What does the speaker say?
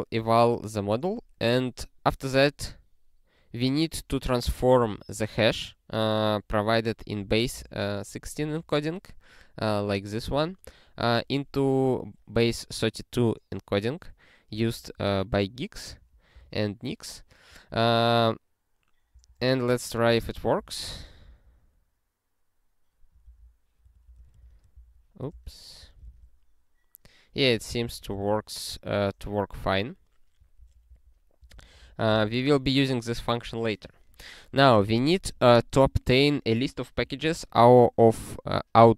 eval the model, and after that we need to transform the hash provided in base 16 encoding, like this one, into base 32 encoding used by Geeks and Nix. And let's try if it works. Oops. Yeah, it seems to work fine. We will be using this function later. Now we need to obtain a list of packages out